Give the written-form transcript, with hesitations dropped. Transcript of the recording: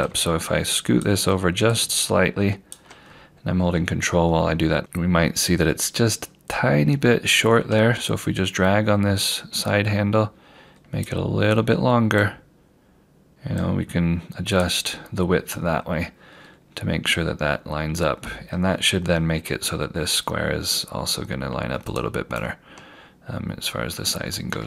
up. So if I scoot this over just slightly, and I'm holding control while I do that, we might see that it's just a tiny bit short there. So if we just drag on this side handle, make it a little bit longer, we can adjust the width that way to make sure that that lines up. And that should then make it so that this square is also going to line up a little bit better as far as the sizing goes.